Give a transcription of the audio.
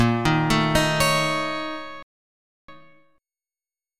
(no speech)